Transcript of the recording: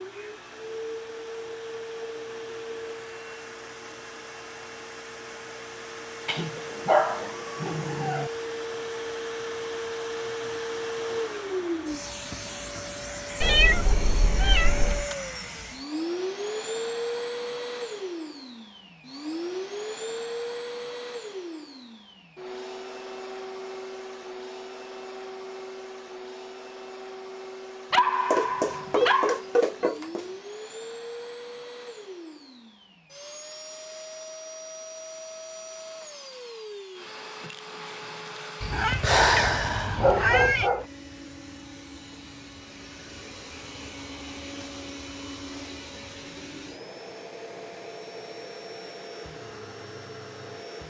(no speech)